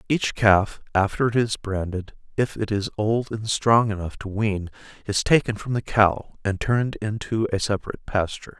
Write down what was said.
Each calf, after it is branded, if it is old and strong enough to wean, is taken from the cow and turned into a separate pasture.